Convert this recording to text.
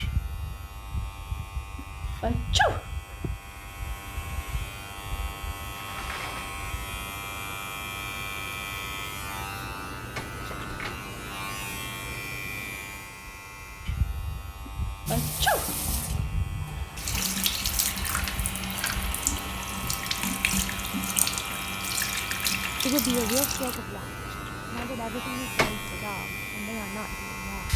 Achoo! Achoo! It would be a real stroke of luck now that everything is going for dog and they are not here.